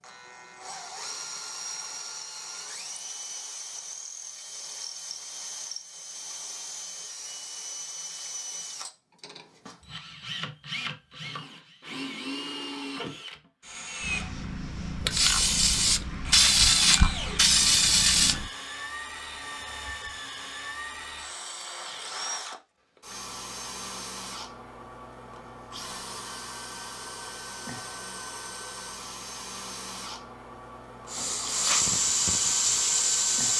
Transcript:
(no speech)